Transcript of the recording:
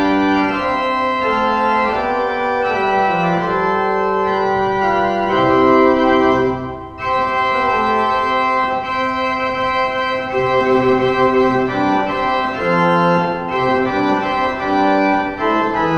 (no speech)